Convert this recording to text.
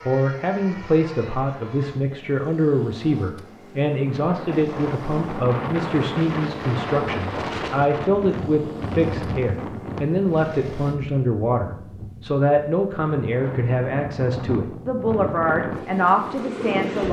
or having placed a pot of this mixture under a receiver and exhausted it with a pump of Mr. Smeaton's construction, I filled it with fixed air, and then left it plunged under water, so that no common air could have access to it. The boulevard, and off to the stanza